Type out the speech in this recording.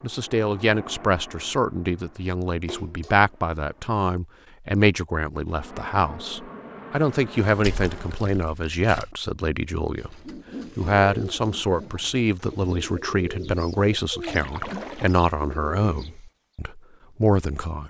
Mrs. Dale again expressed her certainty that the young ladies would be back by that time, and Major Grantly left the house. "I don't think you have anything to complain of as yet," said Lady Julia, who had in some sort perceived that Lily's retreat had been on Grace's account, and not on her own. "More than kind.